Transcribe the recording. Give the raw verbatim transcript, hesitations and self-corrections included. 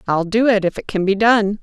I'll do it if it can be done.